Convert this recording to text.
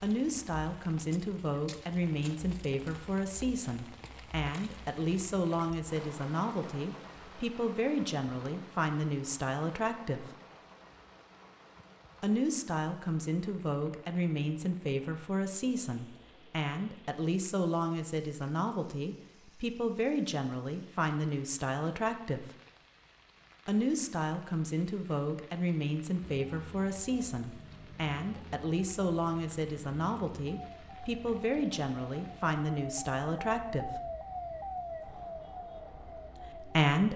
A new style comes into vogue and remains in favor for a season, and, at least so long as it is a novelty, people very generally find the new style attractive. A new style comes into vogue and remains in favor for a season, and, at least so long as it is a novelty, people very generally find the new style attractive. A new style comes into vogue and remains in favor for a season, and, at least so long as it is a novelty, people very generally find the new style attractive. And,